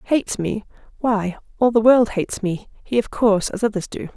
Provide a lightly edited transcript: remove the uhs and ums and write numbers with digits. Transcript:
Hates me? Why, all the world hates me. He, of course, as others do.